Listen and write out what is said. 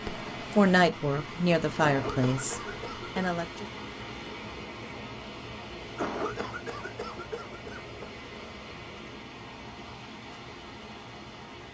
For night work near the fireplace, an electric